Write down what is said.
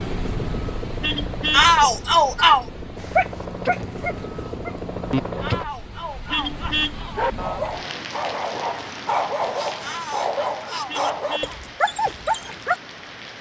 Ow! Ow! Ow!